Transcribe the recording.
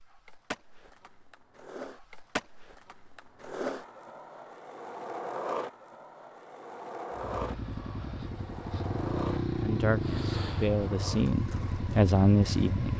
And darkness veil the scene, as on this evening.